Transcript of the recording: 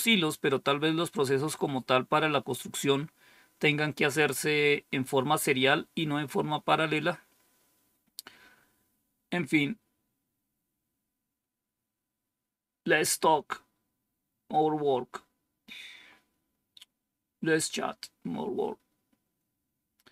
hilos, pero tal vez los procesos como tal para la construcción tengan que hacerse en forma serial y no en forma paralela. En fin, let's talk more work, let's chat more work.